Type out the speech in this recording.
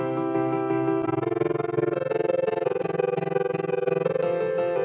(no speech)